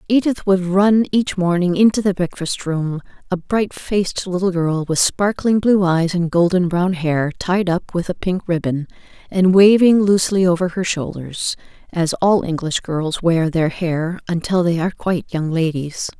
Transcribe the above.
Edith would run each morning into the breakfast room, a bright-faced little girl with sparkling blue eyes and golden brown hair tied up with a pink ribbon and waving loosely over her shoulders, as all English girls wear their hair until they are quite young ladies.